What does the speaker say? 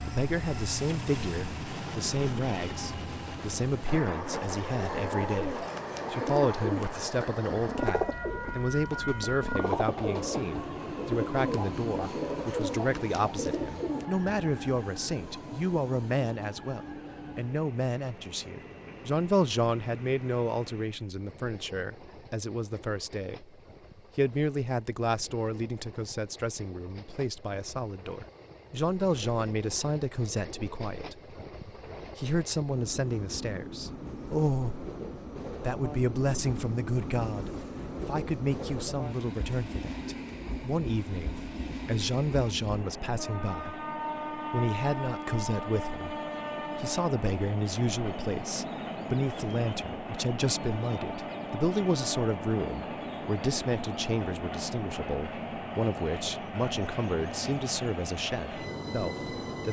The beggar had the same figure, the same rags, the same appearance as he had every day. She followed him with the step of an old cat, and was able to observe him without being seen, through a crack in the door, which was directly opposite him. "No matter if you are a saint, you are a man as well, and no man enters here." Jean Valjean had made no alterations in the furniture, as it was the first day. He had merely had the glass door leading to Cosette's dressing room replaced by a solid door. Jean Valjean made a sign to Cosette to be quiet. He heard someone ascending the stairs. "Oh, that would be a blessing from the good God, if I could make you some little return for that." One evening, as Jean Valjean was passing by, when he had not Cosette with him, he saw the beggar in his usual place, beneath the lantern which had just been lighted. The building was a sort of ruin, where dismantled chambers were distinguishable, one of which, much encumbered, seemed to serve as a shed, though